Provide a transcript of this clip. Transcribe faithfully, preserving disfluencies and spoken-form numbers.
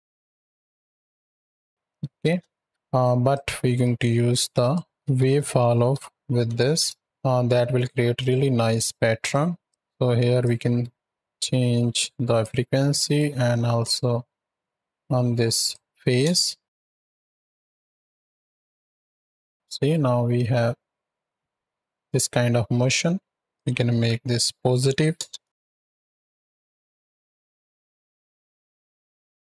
Okay, uh, but we're going to use the wave fall off with this. Uh, that will create really nice pattern. So here we can change the frequency and also on this phase. See, now we have this kind of motion. We can make this positive.